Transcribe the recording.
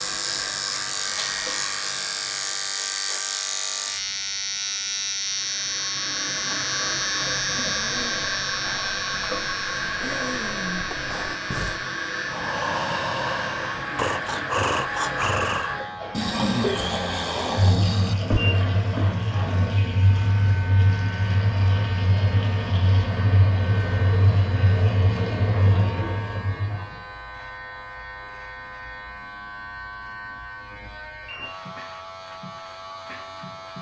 (no speech)